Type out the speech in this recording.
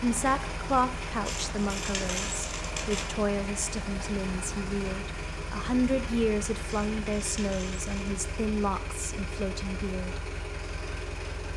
In sackcloth couch the monk arose, with toil his stiffened limbs he reeled. 100 years had flung their snows on his thin locks and floating beard.